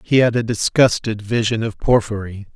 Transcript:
He had a disgusted vision of Porphyry.